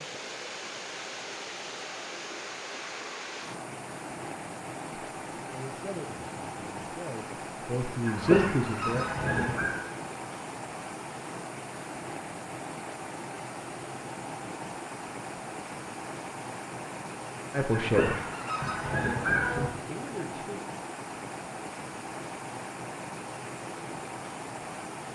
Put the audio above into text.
Supposed to resist this effect. Apple shell.